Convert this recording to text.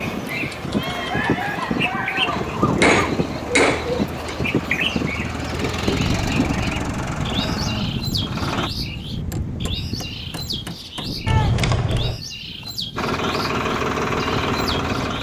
(no speech)